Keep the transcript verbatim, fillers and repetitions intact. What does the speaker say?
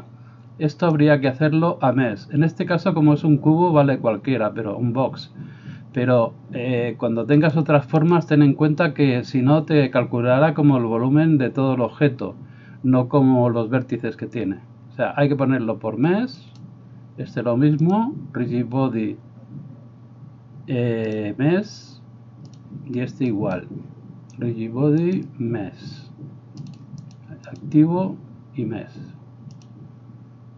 Esto habría que hacerlo a mes. En este caso, como es un cubo, vale cualquiera, pero un box. Pero eh, cuando tengas otras formas, ten en cuenta que si no te calculará como el volumen de todo el objeto, no como los vértices que tiene. O sea, hay que ponerlo por mes. Este es lo mismo, rigid body eh, mes, y este igual, rigid body mes, activo y mes.